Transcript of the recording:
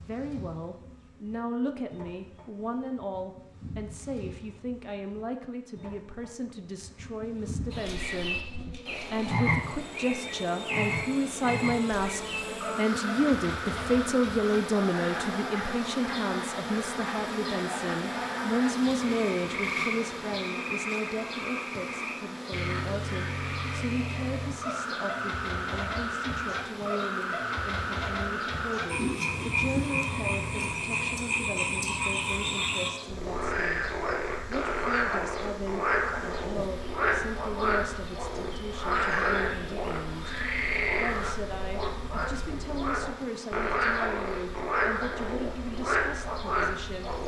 Very well. Now look at me, one and all, and say if you think I am likely to be a person to destroy Mr. Benson. And with a quick gesture, I threw aside my mask and yielded the fatal yellow domino to the impatient hands of Mr. Hartley Benson. Monsore's marriage with Phyllis Brown is now definitely fixed for the following autumn, so we carried his sister off with him on a hasty trip to Wyoming in company with Kirby. The journey required for the protection and development of their great interests in that state. What fear does having, and hell, sent the worst of its temptation to the world and ignorant? Well, said I, I've just been telling Mr. Bruce I wanted to marry you, and that you wouldn't even discuss the proposition.